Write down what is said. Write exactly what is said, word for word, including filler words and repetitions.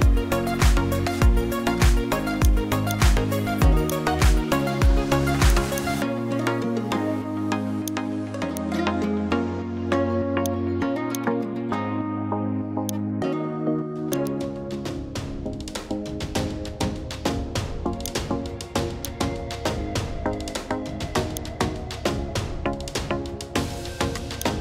(no speech)